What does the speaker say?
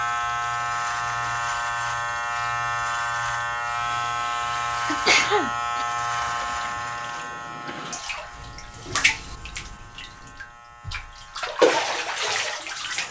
(no speech)